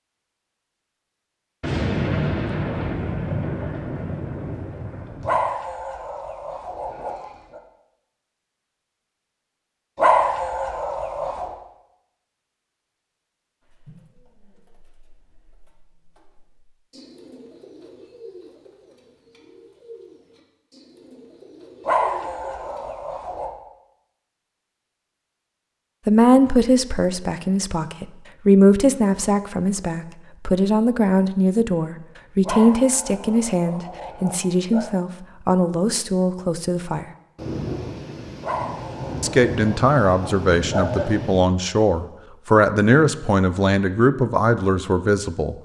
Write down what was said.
The man put his purse back in his pocket, removed his knapsack from his back, put it on the ground near the door, retained his stick in his hand, and seated himself on a low stool close to the fire. Escaped entire observation of the people on shore, for at the nearest point of land a group of idlers were visible,